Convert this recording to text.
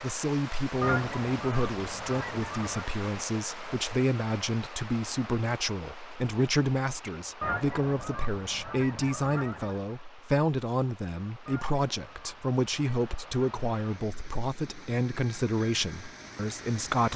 The silly people in the neighborhood were struck with these appearances, which they imagined to be supernatural, and Richard Masters, vicar of the parish, a designing fellow, founded on them a project from which he hoped to acquire both profit and consideration in Scotland.